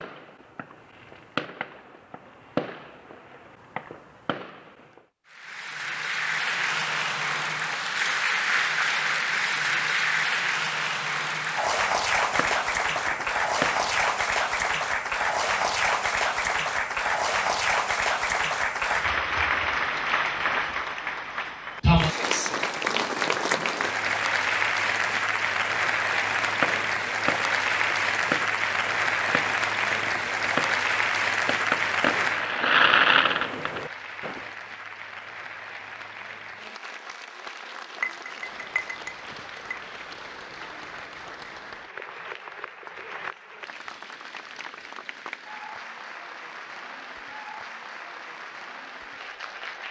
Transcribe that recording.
(no speech)